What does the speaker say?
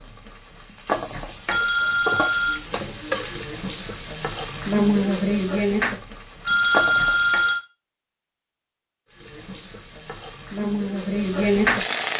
Vamos a abrir bien esto. Vamos a abrir bien esto.